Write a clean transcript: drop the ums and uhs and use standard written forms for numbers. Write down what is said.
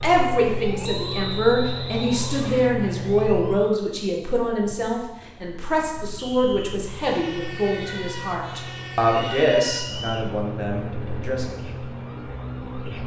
everything," said the Emperor, and he stood there in his royal robes which he had put on himself, and pressed the sword which was heavy with gold to his heart. I guess neither one of them addressed me.